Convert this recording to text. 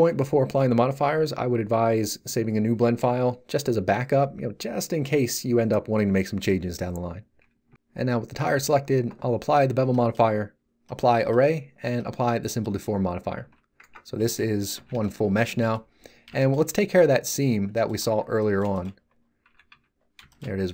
point before applying the modifiers, I would advise saving a new blend file just as a backup, just in case you end up wanting to make some changes down the line. And now with the tire selected, I'll apply the bevel modifier, apply array, and apply the simple deform modifier. So this is one full mesh now. And let's take care of that seam that we saw earlier on. There it is